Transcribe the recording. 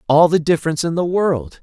all the difference in the world.